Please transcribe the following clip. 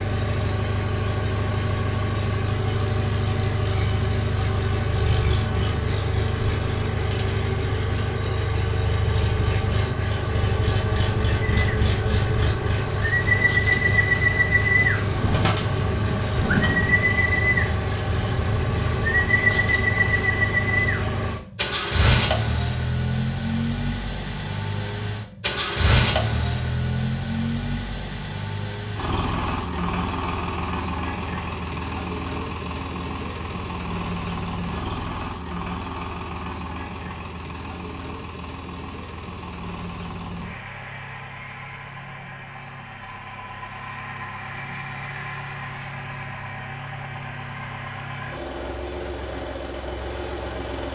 (no speech)